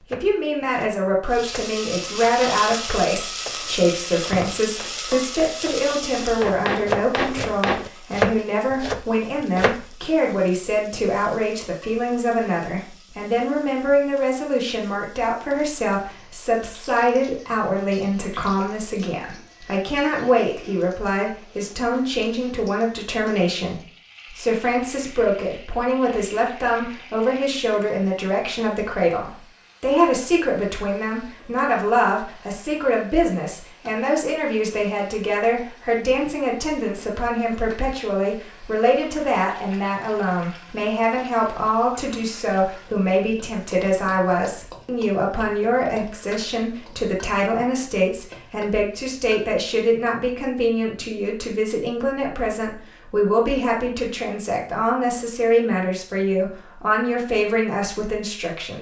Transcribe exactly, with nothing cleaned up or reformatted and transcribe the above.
"If you mean that as a reproach to me, it's rather out of place," chafed Sir Francis, whose fits of ill temper were under no control, and who never, when in them, cared what he said to outrage the feelings of another; and then, remembering the resolution marked out for herself, subsided outwardly into calmness again. "I cannot wait," he replied, his tone changing to one of determination. Sir Francis broke it, pointing with his left thumb over his shoulder in the direction of the cradle. "They had a secret between them, not of love, a secret of business, and those interviews they had together, her dancing attendance upon him perpetually, related to that, and that alone. May Heaven help all to do so who may be tempted, as I was. You, upon your accession to the title and estates, and beg to state that should it not be convenient to you to visit England at present, we will be happy to transact all necessary matters for you, on your favouring us with instructions.